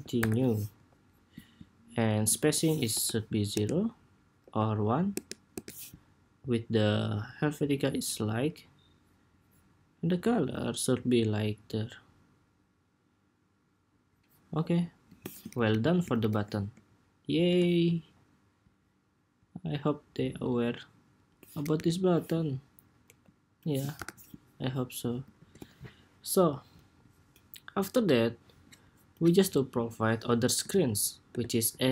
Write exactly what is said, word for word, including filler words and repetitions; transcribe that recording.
continue, and spacing is should be zero or one. With the Helvetica is like, and the color should be like there. Okay, well done for the button. Yay! I hope they are aware about this button. Yeah, I hope so. So after that, we just to provide other screens, which is